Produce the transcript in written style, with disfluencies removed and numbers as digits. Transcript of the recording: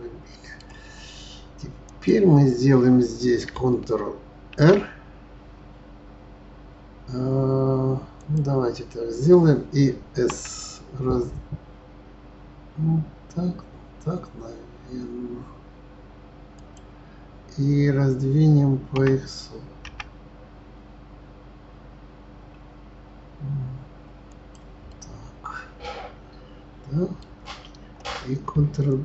Теперь мы сделаем здесь Ctrl-R. Давайте так сделаем. И S. Так, наверное. И раздвинем по X. Так. Да. И Ctrl